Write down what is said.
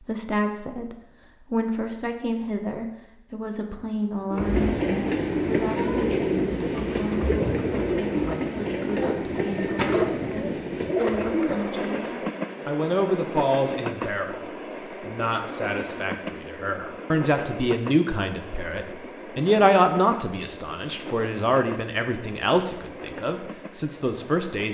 The stag said, "When first I came hither there was a plain all around me, without any trees save one great oak which grew up to be an old mountain, and no branches. I went over the falls in a barrel. Not satisfactory to her. Turns out to be a new kind of parrot, and yet I ought not to be astonished, for it has already been everything else you could think of, since those first days